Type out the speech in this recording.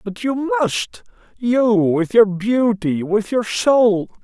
But you must. You, with your beauty, with your soul.